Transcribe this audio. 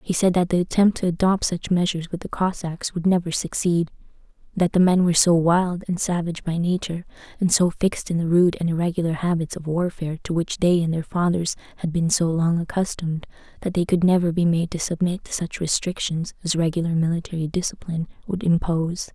He said that the attempt to adopt such measures with the Cossacks would never succeed, that the men were so wild and savage by nature, and so fixed in the rude and irregular habits of warfare to which they and their fathers had been so long accustomed, that they could never be made to submit to such restrictions as regular military discipline would impose.